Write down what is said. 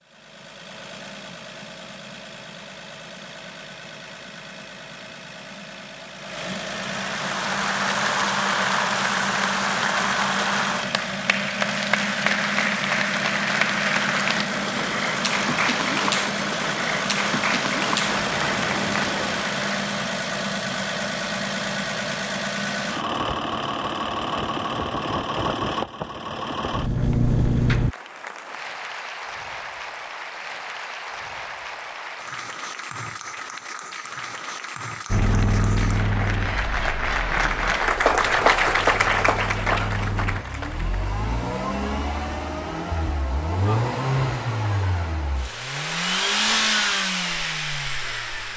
(no speech)